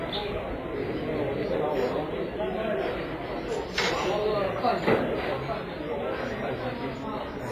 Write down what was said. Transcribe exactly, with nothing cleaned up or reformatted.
(no speech)